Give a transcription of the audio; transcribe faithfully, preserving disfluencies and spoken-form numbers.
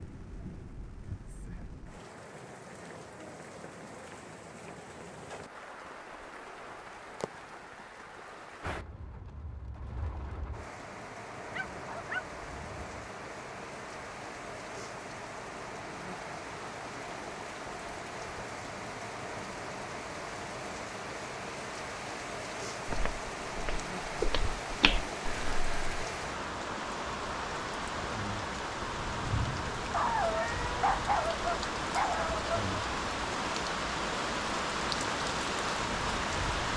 (no speech)